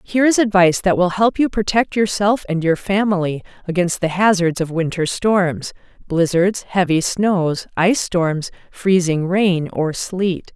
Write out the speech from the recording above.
Here is advice that will help you protect yourself and your family against the hazards of winter storms, blizzards, heavy snows, ice storms, freezing rain, or sleet.